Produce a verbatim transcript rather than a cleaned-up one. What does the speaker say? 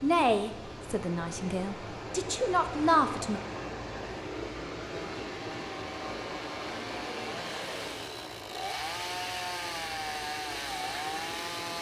Nay, said the Nightingale, did you not laugh at me?